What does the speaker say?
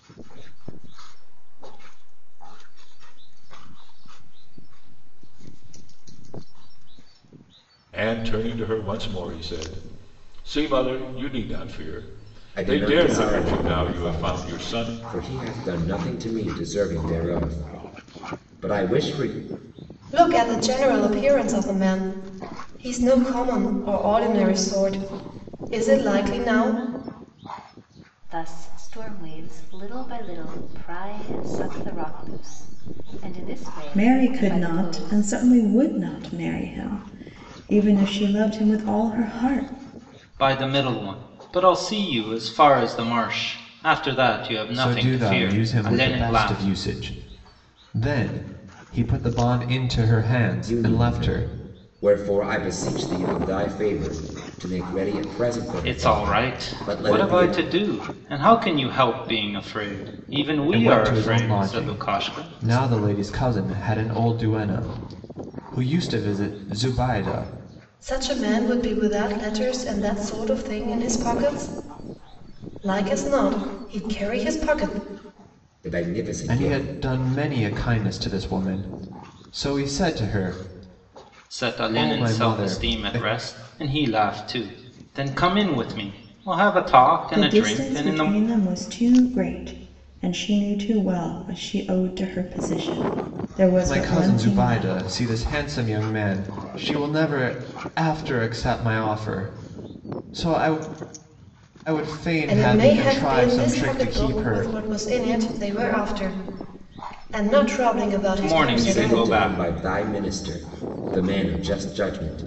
And turning to her once more, he said, "See, mother, you need not fear. They dare not hurt you now you have found your son. For he hath done nothing to me deserving thereof. But I wish for you." Look at the general appearance of the man. He's no common or ordinary sort. Is it likely now? Thus storm waves, little by little, pry and suck the rock loose. And in this way, Mary could not, and certainly would not, marry him, even if she loved him with all her heart. "By the middle one. But I'll see you as far as the marsh. After that you have nothing to fear." So use him with the best of usage. Then he put the bond into her hands and left her. Wherefore I beseech thee of thy favor to make ready a present for her. "It's all right. But what have I to do? And how can you help being afraid? Even we are afraid," said Lukashka. Now the lady's cousin had an old duenna, who used to visit Zubaydah. Such a man would be without letters and that sort of thing in his pockets? Like as not, he'd carry his pocket. The magnificent and he had done many a kindness to this woman. So he said to her, "Set Olenin's self-esteem at rest," and he laughed too. "Then come in with me. We'll have a talk and a drink." The distance between them was too great, and she knew too well what she owed to her position. There was my cousin Zubaydah see this handsome young man. She will never after accept my offer. So I would fain have me try some trick to keep her. What was in it they were after, and not troubling about his morning. You can go back by thy minister, the man of just judgment.